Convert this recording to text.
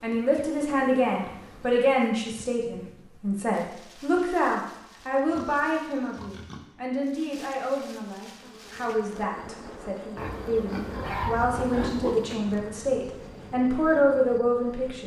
And he lifted his hand again, but again she stayed him, and said, Look thou, I will buy him of thee, and indeed I owe him a life. How is that? Said he, whilst he went into the chamber of the state, and pored over the woven pictures